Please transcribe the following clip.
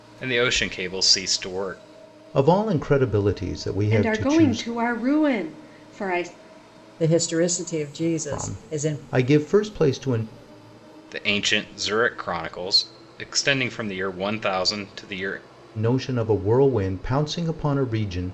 and the ocean cables ceased to work. Of all incredibilities that we have to choose... And are going to our ruin, for I... The historicity of Jesus is in... I give first place to... The ancient Zurich Chronicles, extending from the year 1000 to the year... Notion of a whirlwind pouncing upon a region